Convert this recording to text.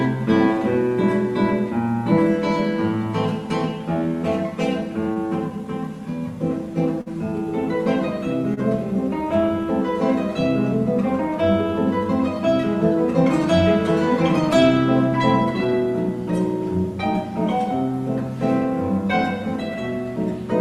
(no speech)